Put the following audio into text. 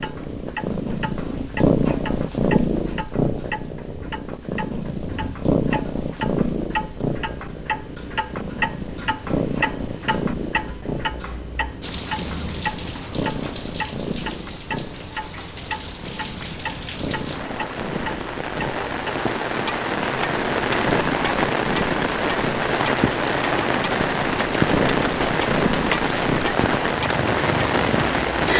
(no speech)